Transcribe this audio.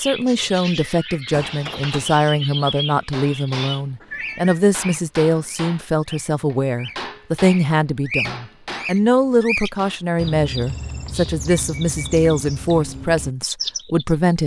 certainly shown defective judgment in desiring her mother not to leave them alone, and of this Mrs. Dale soon felt herself aware. The thing had to be done, and no little precautionary measure, such as this of Mrs. Dale's enforced presence, would prevent it.